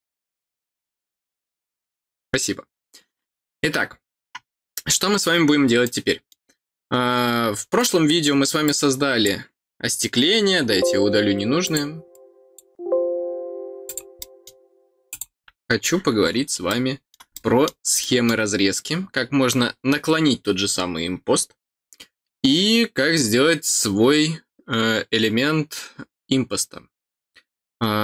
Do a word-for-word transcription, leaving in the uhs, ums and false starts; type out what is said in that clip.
Спасибо. Итак, что мы с вами будем делать теперь? В прошлом видео мы с вами создали остекление. Дайте я удалю ненужное. Хочу поговорить с вами про схемы разрезки, как можно наклонить тот же самый импост и как сделать свой элемент импоста.